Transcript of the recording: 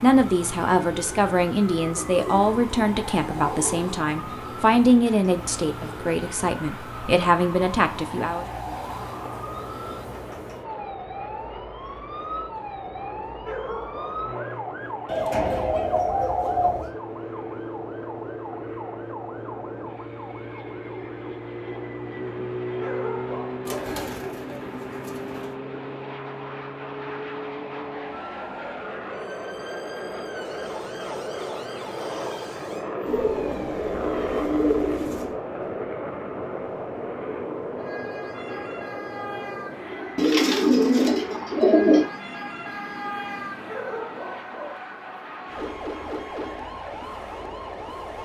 None of these, however, discovering Indians, they all returned to camp about the same time, finding it in a state of great excitement, it having been attacked a few hours.